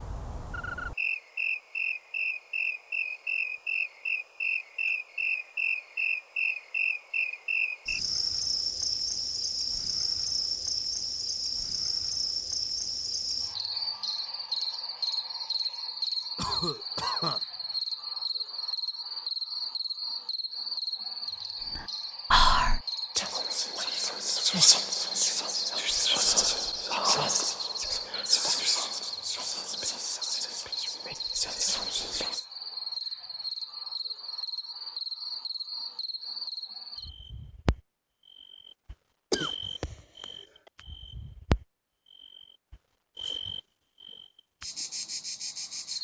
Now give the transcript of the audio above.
(no speech)